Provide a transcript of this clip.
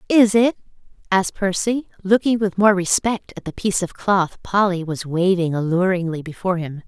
"Is it?" asked Percy, looking with more respect at the piece of cloth Polly was waving alluringly before him.